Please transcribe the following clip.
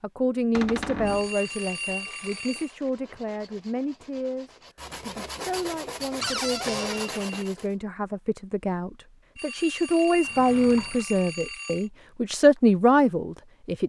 Accordingly, Mr. Bell wrote a letter, which Mrs. Shaw declared with many tears to be so like one of the dear generals when he was going to have a fit of the gout, that she should always value and preserve it, which certainly rivalled, if it